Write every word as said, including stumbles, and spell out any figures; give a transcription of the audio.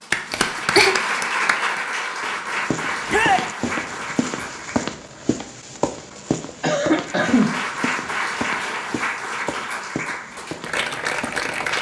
(no speech)